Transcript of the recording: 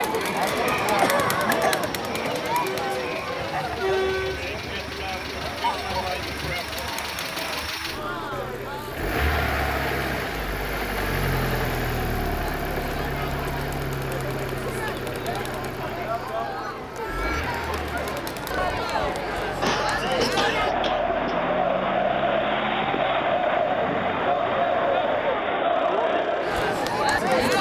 (no speech)